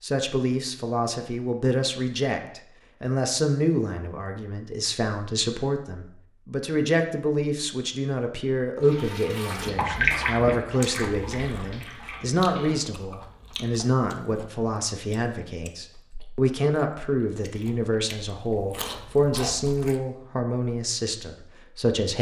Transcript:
Such beliefs philosophy will bid us reject, unless some new line of argument is found to support them. But to reject the beliefs which do not appear open to any objections, however closely we examine them, is not reasonable, and is not what philosophy advocates. We cannot prove that the universe as a whole forms a single harmonious system, such as